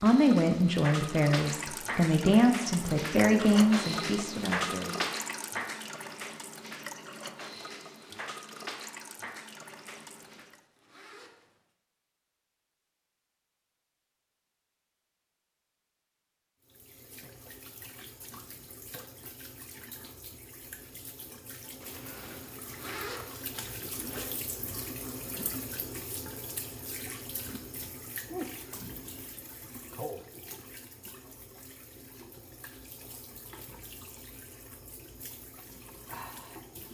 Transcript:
On they went and joined the fairies. Then they danced and played fairy games and feasted on food.